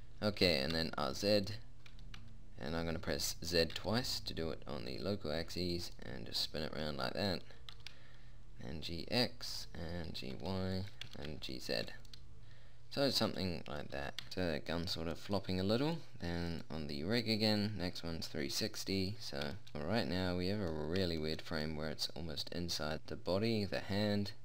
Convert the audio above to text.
Okay, and then RZ, and I'm going to press Z twice to do it on the local axes, and just spin it around like that, and GX, and GY, and GZ. So something like that. So that gun's sort of flopping a little. Then on the rig again, next one's 360. So right now we have a really weird frame where it's almost inside the body, the hand,